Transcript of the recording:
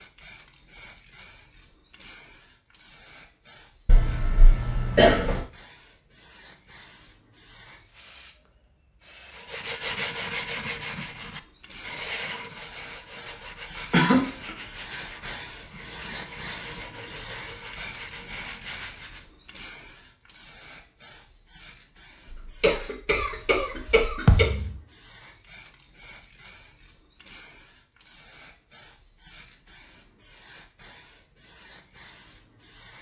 (no speech)